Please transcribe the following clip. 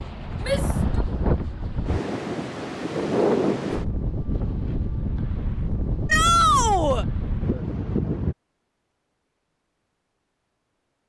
Mist! No!